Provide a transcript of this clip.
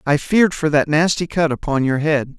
I feared for that nasty cut upon your head.